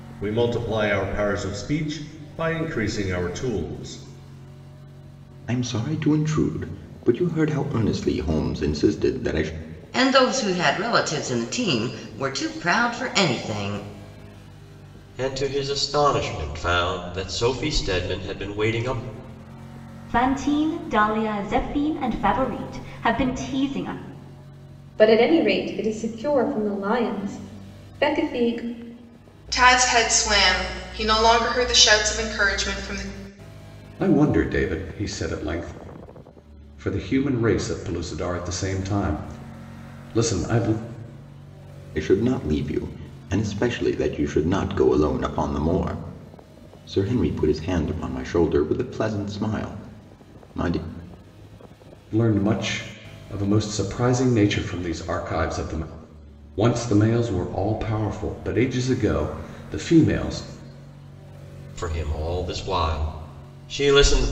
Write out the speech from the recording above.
We multiply our powers of speech by increasing our tools. I'm sorry to intrude, but you heard how earnestly Holmes insisted that I And those who had relatives in the team were too proud for anything. And to his astonishment found that Sophie Stedman had been waiting up. Fantine, Dahlia, Zephine, and Favourite have been teasing us. But at any rate, it is secure from the lions. Bécafigue. Tad's head swam. He no longer heard the shouts of encouragement from the... I wonder, David, he said at length, for the human race of Pellucidar at the same time. Listen, I should not leave you, and especially that you should not go alone upon the moor. Sir Henry put his hand upon my shoulder with a pleasant smile. Learned much of a most surprising nature from these archives of them. Once the males were all-powerful, but ages ago, the females... For him all this while, she listened